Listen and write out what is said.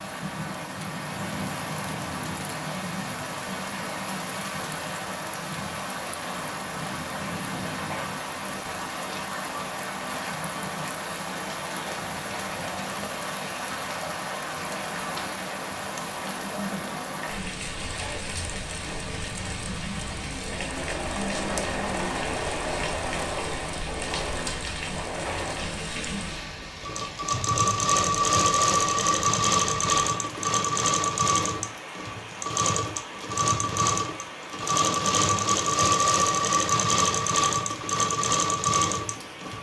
(no speech)